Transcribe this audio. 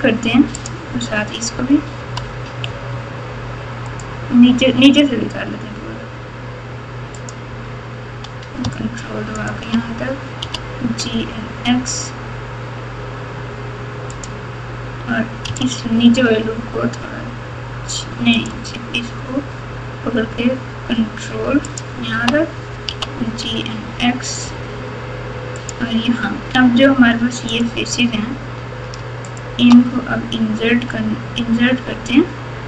करते हैं और साथ ही इसको भी नीचे से भी कर लेते हैं पूरा। कंट्रोल दबा के यहाँ तक GNX और इस नीचे वाले लूप को थोड़ा नहीं इसको पकड़ के कंट्रोल यहाँ तक GNX और यहाँ। अब जो हमारे पास ये फेसेस हैं इनको अब इंसर्ट करते हैं